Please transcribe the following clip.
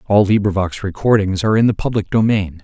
All LibriVox recordings are in the public domain.